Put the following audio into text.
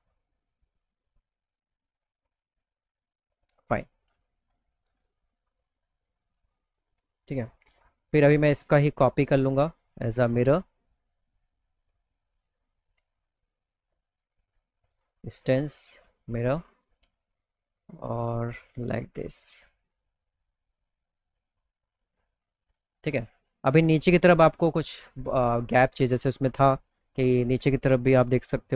Fine, ठीक है। फिर अभी मैं इसका ही कॉपी कर लूँगा as a mirror distance mirror और लाइक दिस, ठीक है। अभी नीचे की तरफ आपको कुछ गैप चाहिए, जैसे उसमें था कि नीचे की तरफ भी आप देख सकते हो